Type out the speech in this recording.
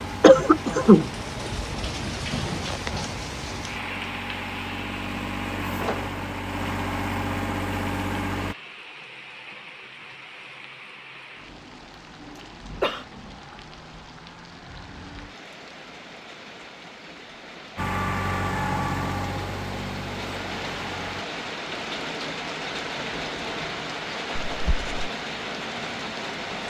(no speech)